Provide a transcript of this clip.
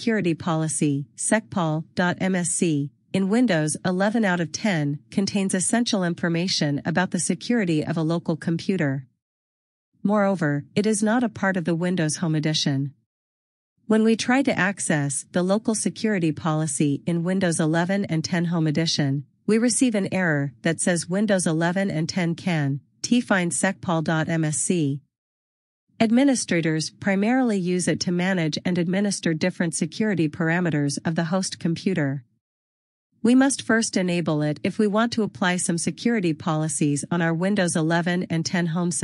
Security Policy, secpol.msc, in Windows 11 out of 10 contains essential information about the security of a local computer. Moreover, it is not a part of the Windows Home Edition. When we try to access the local security policy in Windows 11 and 10 Home Edition, we receive an error that says Windows 11 and 10 can find secpol.msc. Administrators primarily use it to manage and administer different security parameters of the host computer. We must first enable it if we want to apply some security policies on our Windows 11 and 10 home system.